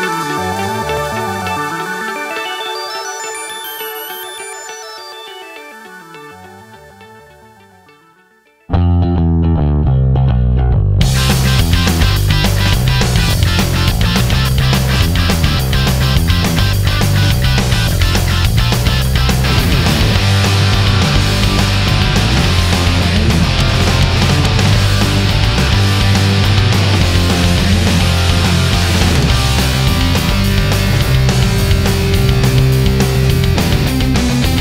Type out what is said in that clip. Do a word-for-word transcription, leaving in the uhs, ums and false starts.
(no speech)